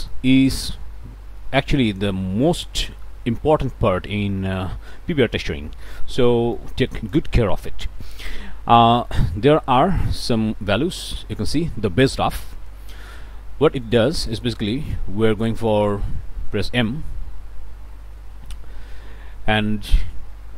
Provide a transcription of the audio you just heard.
is actually the most important part in PBR testing, so take good care of it. There are some values. You can see the base rough. What it does is basically we're going for press M, and